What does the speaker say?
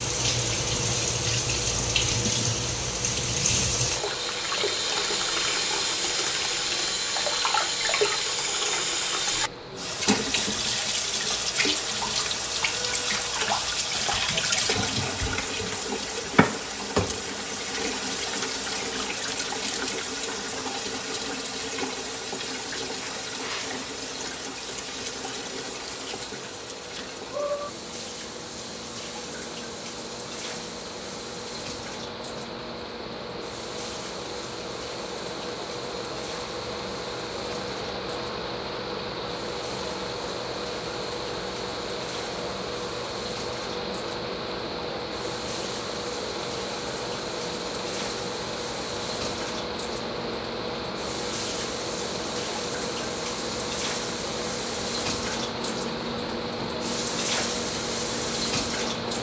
(no speech)